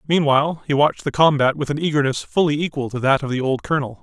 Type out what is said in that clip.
Meanwhile, he watched the combat with an eagerness fully equal to that of the old colonel.